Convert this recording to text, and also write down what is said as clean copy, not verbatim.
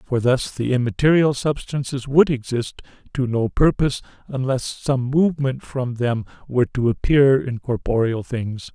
for thus the immaterial substances would exist to no purpose unless some movement from them were to appear in corporeal things.